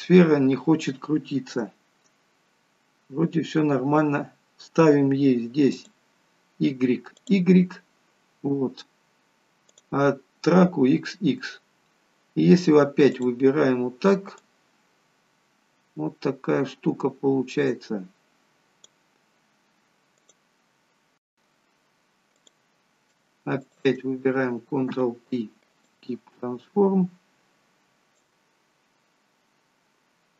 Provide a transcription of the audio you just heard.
Сфера не хочет крутиться. Вроде все нормально. Ставим ей здесь Y. Вот. А траку XX. И если опять выбираем вот так. Вот такая штука получается. Опять выбираем Ctrl-P, Keep Transform.